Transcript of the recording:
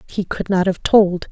he could not have told